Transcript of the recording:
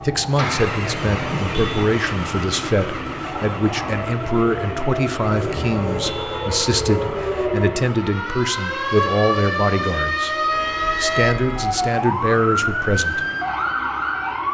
6 months had been spent in preparation for this fete, at which an emperor and 25 kings assisted and attended in person with all their bodyguards. Standards and standard bearers were present.